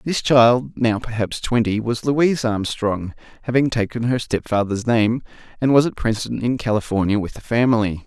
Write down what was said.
This child, now perhaps 20, was Louise Armstrong, having taken her stepfather's name, and was at Princeton in California with the family.